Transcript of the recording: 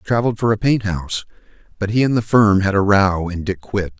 traveled for a paint house, but he and the firm had a row and Dick quit.